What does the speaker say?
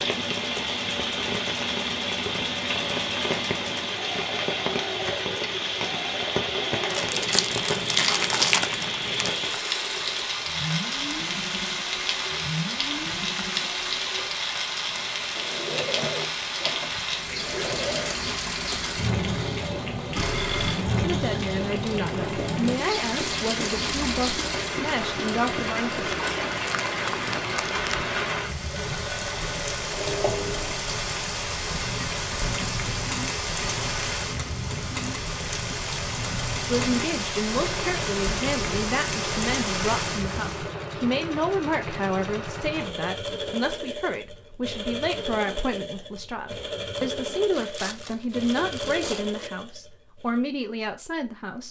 I'm a dead man, I do not know. May I ask whether the two buckets smashed in Dr. Barnes's house? Was engaged in most carefully examining that which the men had brought from the house. He made no remark, however, save that, unless we hurried, we should be late for our appointment with Lestrade. It is the singular fact that he did not break it in the house, or immediately outside the house,